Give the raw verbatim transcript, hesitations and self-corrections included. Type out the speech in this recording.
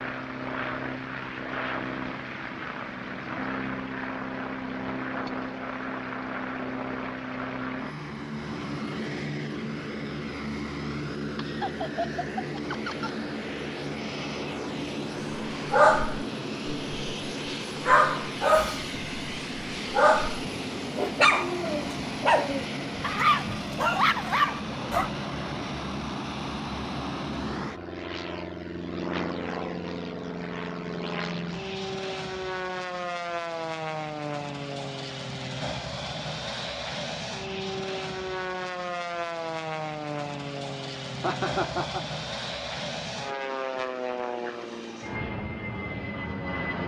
(no speech)